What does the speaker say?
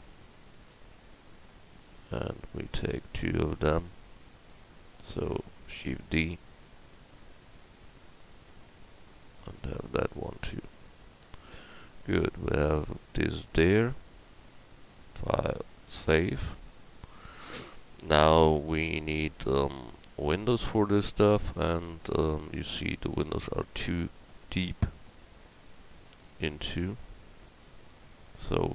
And we take 2 of them. So Shift D. And have that one too. Good, we have this there. File, save. Now we need windows for this stuff, and you see the windows are too deep into. So